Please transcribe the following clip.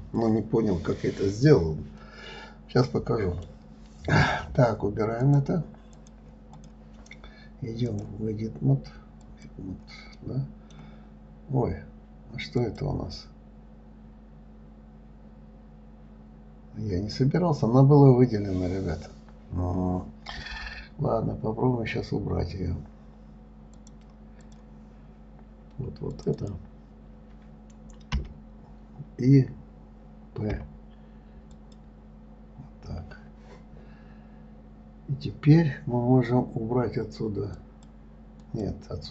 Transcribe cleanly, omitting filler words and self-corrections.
но не понял, как я это сделал. Сейчас покажу. Так, убираем это. Идем в Edit Mode. Да? Ой, а что это у нас? Я не собирался, она была выделена, ребят. Ладно, попробуем сейчас убрать ее. Вот это. И П. Вот так. И теперь мы можем убрать отсюда. Нет, отсюда.